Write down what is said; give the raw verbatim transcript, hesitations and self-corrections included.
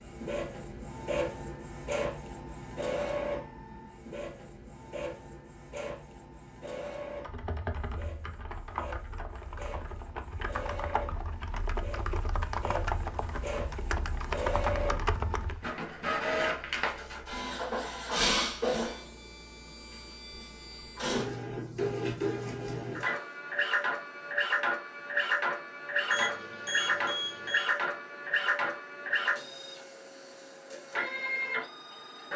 (no speech)